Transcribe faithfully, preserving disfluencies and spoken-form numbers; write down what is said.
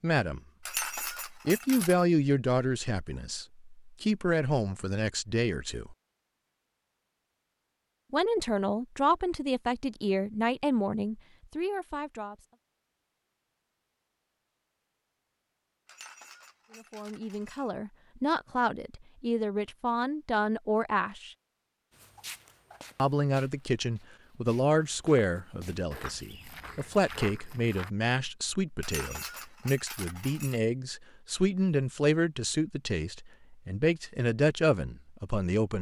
Madam, if you value your daughter's happiness, keep her at home for the next day or two. When internal, drop into the affected ear night and morning three or five drops of uniform even color, not clouded, either rich fawn, dun, or ash. Hobbling out of the kitchen with a large square of the delicacy, a flat cake made of mashed sweet potatoes mixed with beaten eggs, sweetened and flavored to suit the taste, and baked in a Dutch oven upon the open